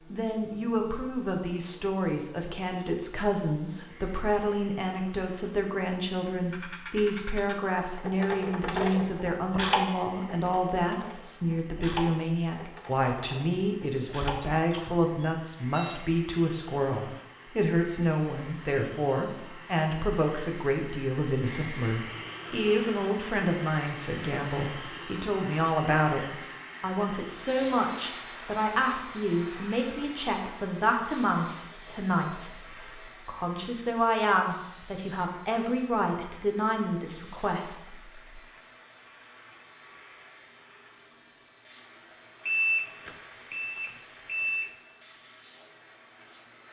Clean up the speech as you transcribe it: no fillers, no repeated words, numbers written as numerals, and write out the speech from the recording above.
Then you approve of these stories of candidates' cousins, the prattling anecdotes of their grandchildren, these paragraphs narrating the doings of their uncles-in-law, and all that? Sneered the bibliomaniac. Why, to me, it is what a bag full of nuts must be to a squirrel. It hurts no one, therefore, and provokes a great deal of innocent mirth. He is an old friend of mine, said Gamble. He told me all about it. I want it so much that I ask you to make me a cheque for that amount tonight. Conscious though I am that you have every right to deny me this request.